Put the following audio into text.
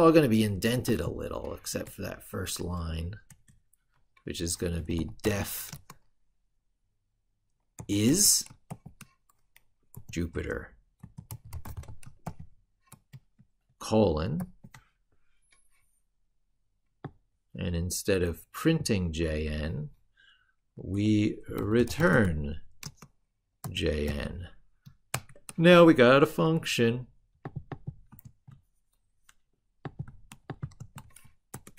all going to be indented a little, except for that first line, which is going to be def is Jupiter, colon, and instead of printing JN, we return JN. Now we got a function.